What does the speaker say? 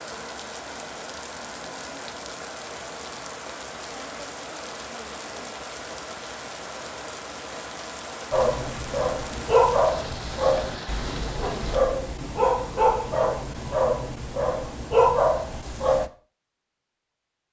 (no speech)